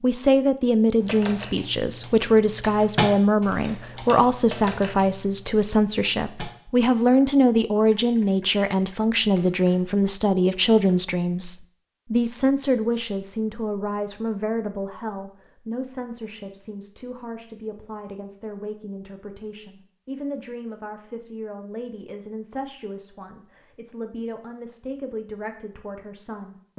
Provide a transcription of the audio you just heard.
We say that the emitted dream speeches, which were disguised by a murmuring, were also sacrifices to a censorship. We have learned to know the origin, nature, and function of the dream from the study of children's dreams. These censored wishes seem to arise from a veritable hell. No censorship seems too harsh to be applied against their waking interpretation. Even the dream of our 50-year-old lady is an incestuous one, its libido unmistakably directed toward her son.